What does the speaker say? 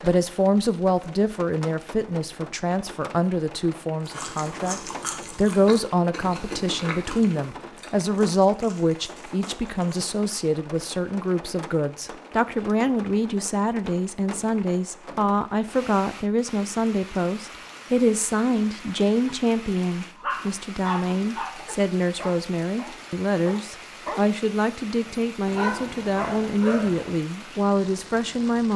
But as forms of wealth differ in their fitness for transfer under the two forms of contract, there goes on a competition between them, as a result of which each becomes associated with certain groups of goods. Dr. Brand would read you Saturdays and Sundays. Ah, I forgot, there is no Sunday Post. It is signed Jane Champion, Mr. Dalmain, said Nurse Rosemary. Letters. I should like to dictate my answer to that one immediately, while it is fresh in my mind.